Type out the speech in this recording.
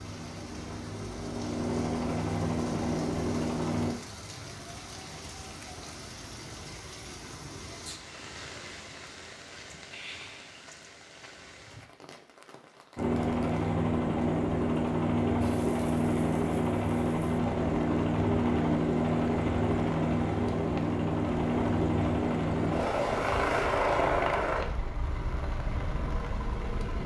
(no speech)